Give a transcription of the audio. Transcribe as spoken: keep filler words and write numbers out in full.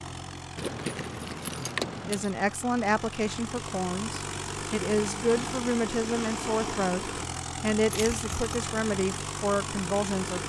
It is an excellent application for corns. It is good for rheumatism and sore throat, and it is the quickest remedy for convulsions or